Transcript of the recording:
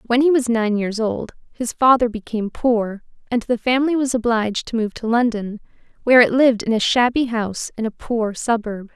When he was 9 years old, his father became poor, and the family was obliged to move to London, where it lived in a shabby house in a poor suburb.